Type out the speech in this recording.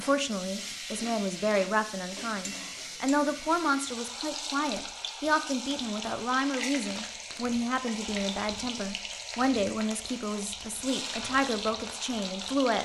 Fortunately, this man was very rough and unkind, and though the poor monster was quite quiet, he often beat him without rhyme or reason when he happened to be in a bad temper. One day, when his keeper was asleep, a tiger broke its chain and flew at